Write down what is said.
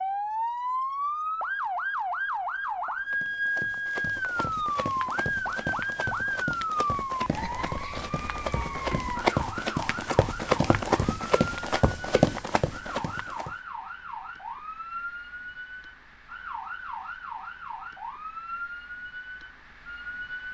(no speech)